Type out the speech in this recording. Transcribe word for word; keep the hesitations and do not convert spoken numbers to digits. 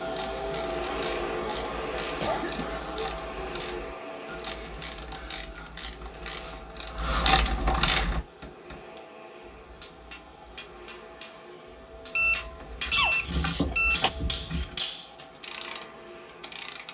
(no speech)